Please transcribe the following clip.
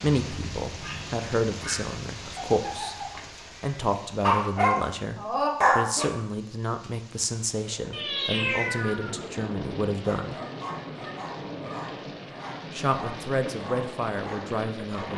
Many people had heard of the cylinder, of course, and talked about it in their leisure, but it certainly did not make the sensation that an ultimatum to Germany would have done. Shot with threads of red fire were driving up